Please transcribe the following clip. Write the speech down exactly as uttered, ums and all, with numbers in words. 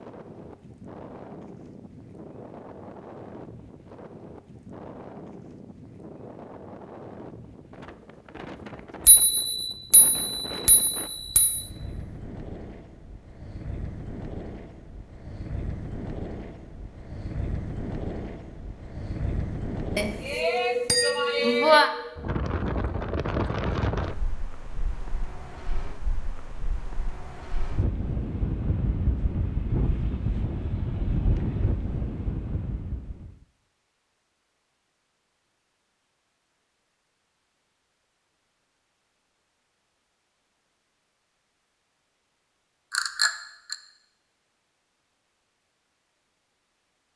Boa!